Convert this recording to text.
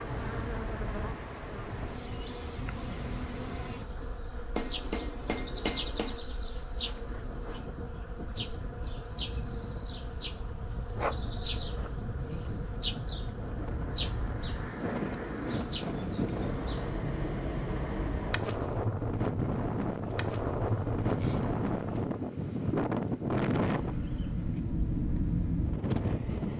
(no speech)